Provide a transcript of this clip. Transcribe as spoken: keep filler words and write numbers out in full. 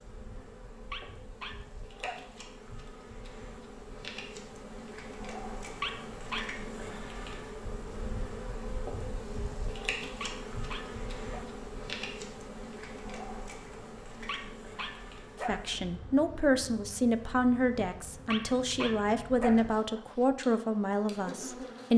No person was seen upon her decks until she arrived within about a quarter of a mile of us.